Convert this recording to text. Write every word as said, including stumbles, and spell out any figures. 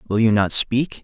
Will you not speak?